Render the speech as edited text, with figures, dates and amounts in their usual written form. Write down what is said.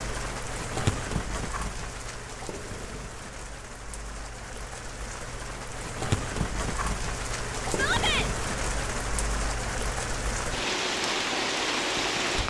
(no speech)